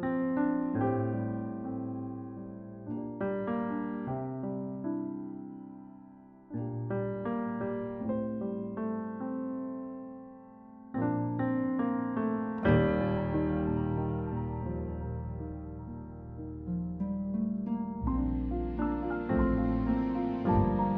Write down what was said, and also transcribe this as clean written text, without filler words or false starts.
(no speech)